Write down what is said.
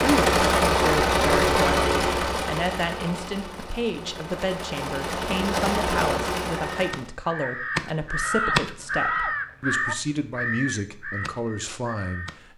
and at that instant a page of the bedchamber came from the palace with a heightened color and a precipitate step. It was preceded by music and colors flying,